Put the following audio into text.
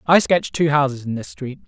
I sketched 2 houses in this street.